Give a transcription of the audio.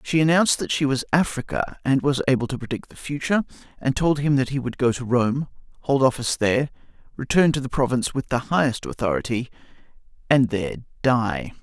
She announced that she was Africa and was able to predict the future, and told him that he would go to Rome, hold office there, return to the province with the highest authority, and there die.